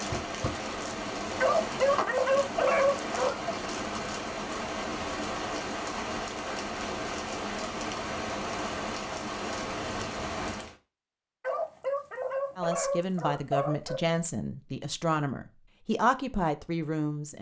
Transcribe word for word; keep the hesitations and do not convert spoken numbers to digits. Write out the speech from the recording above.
Given by the government to Janssen, the astronomer. He occupied three rooms